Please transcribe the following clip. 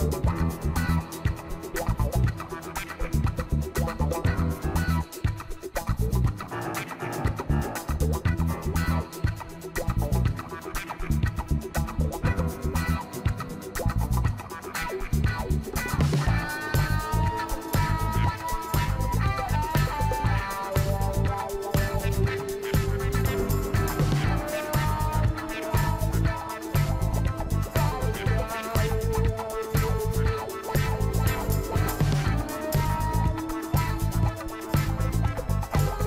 (no speech)